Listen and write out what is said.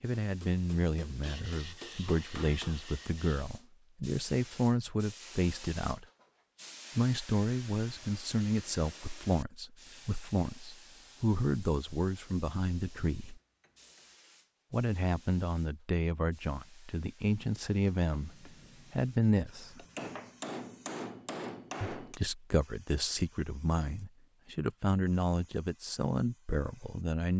If it had been merely a matter of Bert's relations with the girl, I dare say Florence would have faced it out. My story was concerning itself with Florence, who heard those words from behind the tree. What had happened on the day of our jaunt to the ancient city of M had been this. Discovered this secret of mine, I should have found her knowledge of it so unbearable that I